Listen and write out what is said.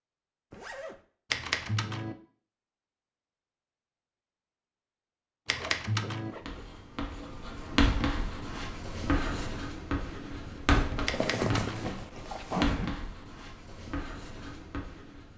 (no speech)